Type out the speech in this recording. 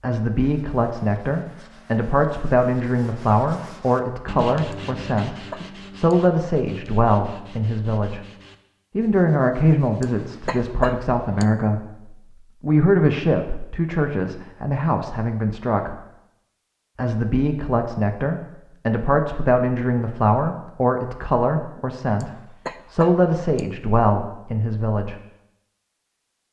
As the bee collects nectar and departs without injuring the flower, or its color or scent, so let a sage dwell in his village. Even during our occasional visits to this part of South America, we heard of a ship, 2 churches, and a house having been struck. As the bee collects nectar and departs without injuring the flower, or its color or scent, so let a sage dwell in his village.